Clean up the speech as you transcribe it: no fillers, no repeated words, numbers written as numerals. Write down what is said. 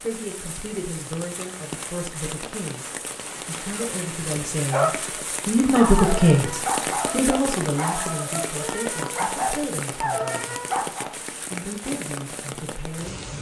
After he had completed his version of the first book of Kings, he turned it over to them, saying, "Read my book of Kings. Read also the last and deep conversations which occurred in the conversation." And they did read and prepared